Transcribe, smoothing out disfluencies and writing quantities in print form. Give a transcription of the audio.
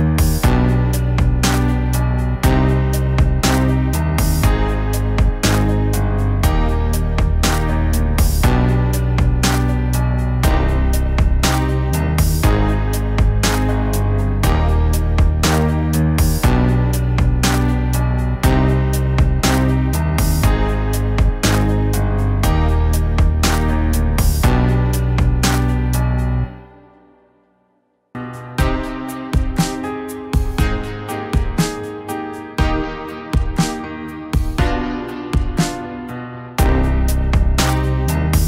(no speech)